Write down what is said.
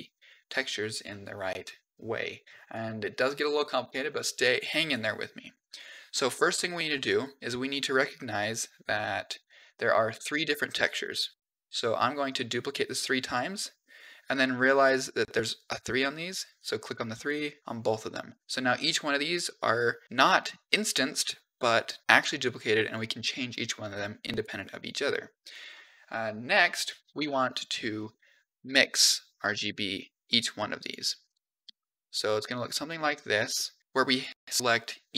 textures in the right way. And it does get a little complicated, but hang in there with me. So first thing we need to do is we need to recognize that there are 3 different textures. So I'm going to duplicate this 3 times and then realize that there's a 3 on these. So click on the 3 on both of them. So now each one of these are not instanced, but actually duplicated, and we can change each one of them independent of each other. Next, we want to mix RGB each one of these. So it's going to look something like this, where we select